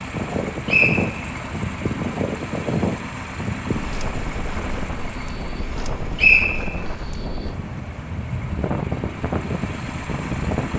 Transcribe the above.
(no speech)